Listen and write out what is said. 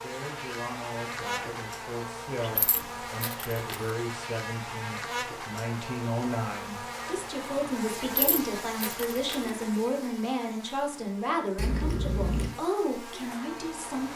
On February 17, 1909. Mr. Fulton was beginning to find his position as a northern man in Charleston rather uncomfortable. Oh, can I do something